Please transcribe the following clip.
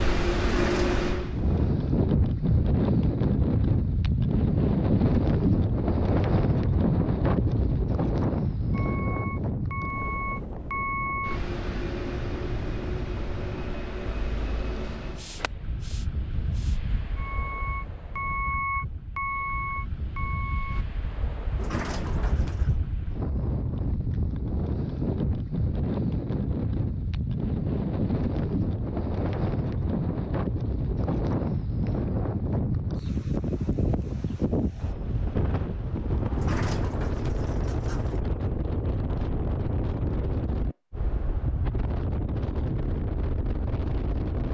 (no speech)